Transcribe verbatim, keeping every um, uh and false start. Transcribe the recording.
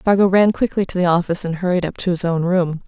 Fargo ran quickly to the office and hurried up to his own room.